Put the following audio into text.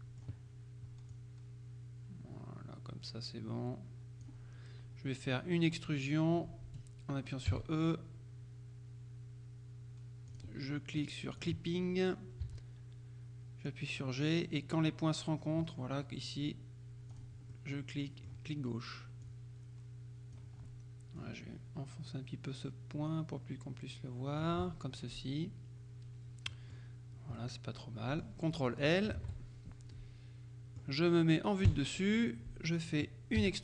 Voilà, comme ça c'est bon. Je vais faire une extrusion en appuyant sur E. Je clique sur Clipping. J'appuie sur G et quand les points se rencontrent, voilà, ici, je clic gauche. Voilà, je vais enfoncer un petit peu ce point pour plus qu'on puisse le voir, comme ceci. Voilà, c'est pas trop mal. CTRL L. Je me mets en vue de dessus. Je fais une extrusion.